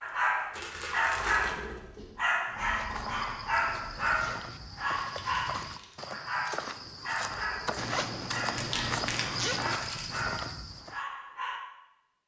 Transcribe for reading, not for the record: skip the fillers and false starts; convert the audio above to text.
(no speech)